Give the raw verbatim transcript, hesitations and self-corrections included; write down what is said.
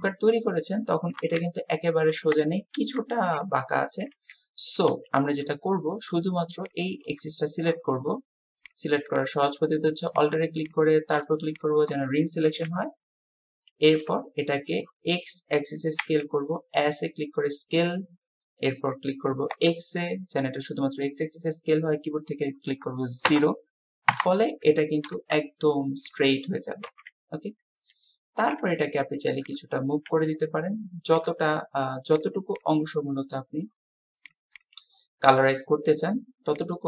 Card তৈরি করেছেন তখন এটা কিন্তু একেবারে সোজা নেই, কিছুটা বাঁকা আছে। সো আমরা যেটা করব শুধুমাত্র এই এক্সিসটা সিলেক্ট করব। সিলেক্ট করার সহজ পদ্ধতি হচ্ছে অল্টারে ক্লিক করে তারপর ক্লিক করব যেন রিং সিলেকশন হয়। এরপর এটাকে এক্স অ্যাক্সিসে স্কেল করব, এস এ ক্লিক করে স্কেল, এরপর ক্লিক করব এক্স এ যেন এটা শুধুমাত্র এক্স অ্যাক্সিসে স্কেল হয়। কিবোর্ড থেকে ক্লিক করব জিরো, ফলে এটা কিন্তু একদম স্ট্রেইট হয়ে যাবে। ওকে, তারপর এটাকে আপনি চাইলে কিছুটা মুভ করে দিতে পারেন, যতটা যতটুকু অংশ মূলত আপনি কালারাইজ করতে চান ততটুকু